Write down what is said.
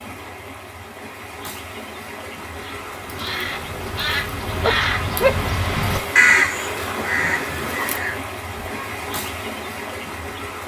(no speech)